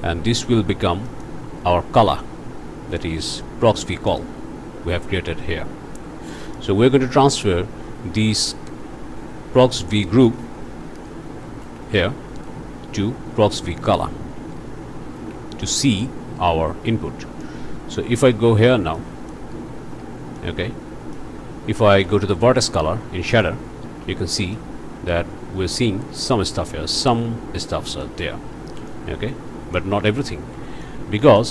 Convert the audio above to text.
and this will become our color, that is proxvcol we have created here. So we're going to transfer this proxv group here to proxvcolor to see our input. So if I go here now, okay, if I go to the vertex color in shader, you can see that we're seeing some stuff here, some stuffs are there, okay, but not everything, because